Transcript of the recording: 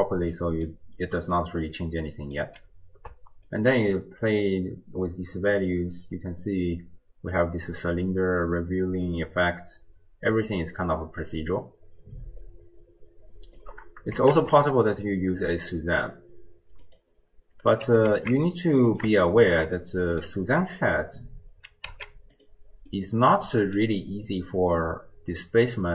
properly, so it does not really change anything yet. And then you play with these values, you can see we have this cylinder, revealing effects. Everything is kind of procedural. It's also possible that you use a Suzanne. But you need to be aware that Suzanne head is not really easy for displacement